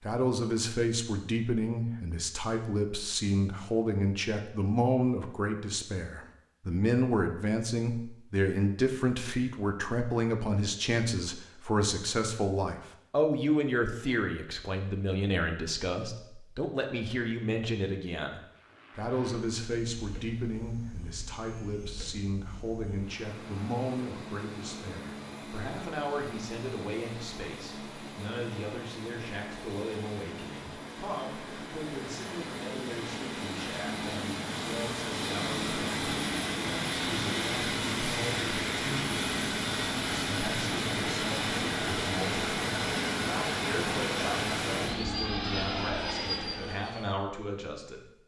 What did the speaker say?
Shadows of his face were deepening, and his tight lips seemed holding in check the moan of great despair. The men were advancing. Their indifferent feet were trampling upon his chances for a successful life. "Oh, you and your theory," exclaimed the millionaire in disgust. "Don't let me hear you mention it again." Shadows of his face were deepening, and his tight lips seemed holding in check the moan of great despair. For half an hour he sent it away into space. None of the others in their shacks below him awakening. Tom, who had been sitting in the elevator sleeping shack and was half an hour to adjust it.